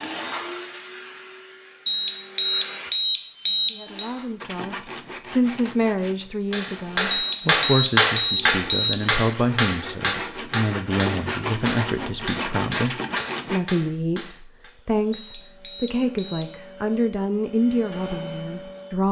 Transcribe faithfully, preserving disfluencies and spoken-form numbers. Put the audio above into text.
He had allowed himself, since his marriage three years ago. What courses does he speak of, and impelled by whom, sir? Demanded the young lady, with an effort to speak proudly. Nothing to eat. Thanks. The cake is like underdone India rubber here.